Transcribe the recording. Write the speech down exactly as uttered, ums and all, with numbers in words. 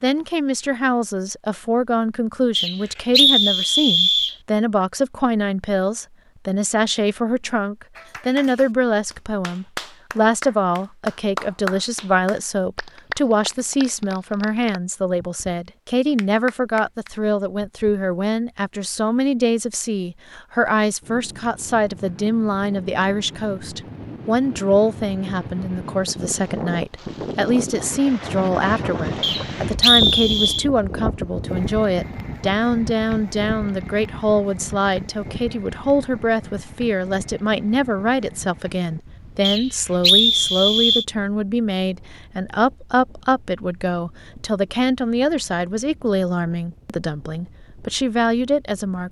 Then came Mister Howells's A Foregone Conclusion, which Katie had never seen, then a box of quinine pills, then a sachet for her trunk, then another burlesque poem. Last of all, a cake of delicious violet soap to wash the sea smell from her hands, the label said. Katie never forgot the thrill that went through her when, after so many days of sea, her eyes first caught sight of the dim line of the Irish coast. One droll thing happened in the course of the second night. At least it seemed droll afterward. At the time, Katie was too uncomfortable to enjoy it. Down, down, down the great hull would slide till Katie would hold her breath with fear lest it might never right itself again. Then, slowly, slowly the turn would be made, and up, up, up it would go, till the cant on the other side was equally alarming, the dumpling, but she valued it as a mark